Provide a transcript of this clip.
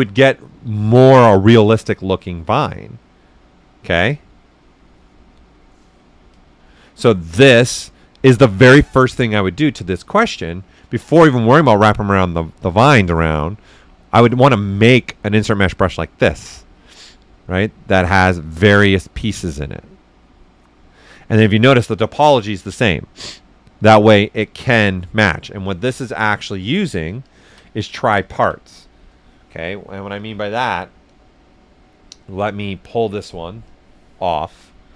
would get more a realistic looking vine. Okay. So this is the very first thing I would do to this question before even worrying about wrapping around the vines around. I would want to make an insert mesh brush like this, right? That has various pieces in it. And then if you notice, the topology is the same. That way it can match. And what this is actually using is tri-parts. Okay, and what I mean by that, let me pull this one off.